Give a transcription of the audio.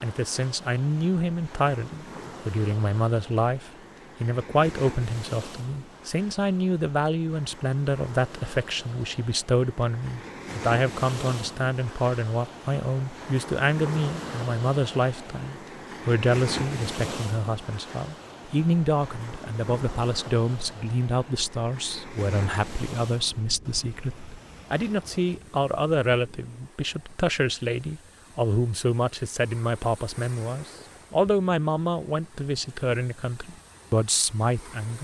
and it is since I knew him entirely, for during my mother's life he never quite opened himself to me. Since I knew the value and splendor of that affection which he bestowed upon me, that I have come to understand and pardon what my own used to anger me in my mother's lifetime, her jealousy respecting her husband's vow. Evening darkened, and above the palace domes gleamed out the stars, where unhappily others missed the secret. I did not see our other relative, Bishop Tusher's lady, of whom so much is said in my papa's memoirs, although my mamma went to visit her in the country. God smite anger.